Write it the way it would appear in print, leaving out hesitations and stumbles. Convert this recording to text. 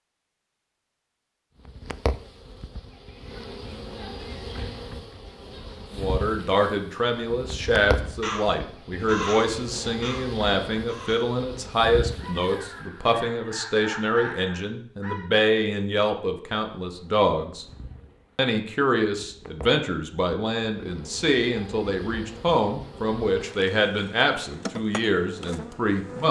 Water darted tremulous shafts of light. We heard voices singing and laughing, a fiddle in its highest notes, the puffing of a stationary engine, and the bay and yelp of countless dogs. Many curious adventures by land and sea until they reached home, from which they had been absent 2 years and 3 months.